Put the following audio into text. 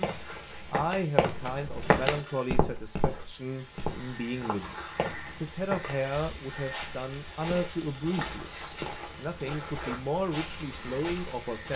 I have a kind of melancholy satisfaction in being linked. His head of hair would have done honor to a Brutus. Nothing could be more richly flowing or